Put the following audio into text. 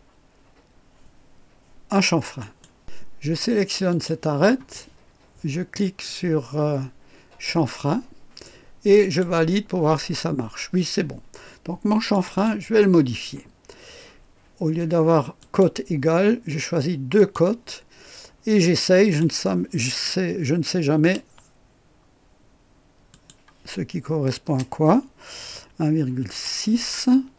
un chanfrein. Je sélectionne cette arête, je clique sur chanfrein et je valide pour voir si ça marche. Oui, c'est bon. Donc mon chanfrein, je vais le modifier. Au lieu d'avoir cote égale, je choisis 2 cotes et j'essaye, je ne sais jamais ce qui correspond à quoi. 1,6,